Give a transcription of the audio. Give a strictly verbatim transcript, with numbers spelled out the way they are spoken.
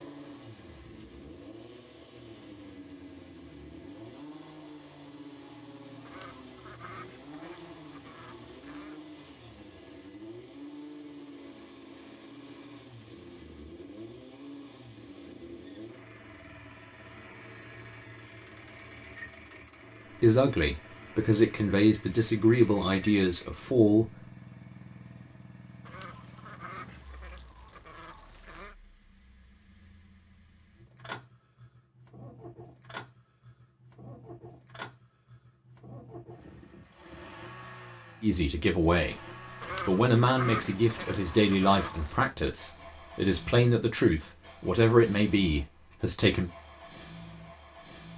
is ugly because it conveys the disagreeable ideas of fall, easy to give away. But when a man makes a gift of his daily life and practice, it is plain that the truth, whatever it may be, has taken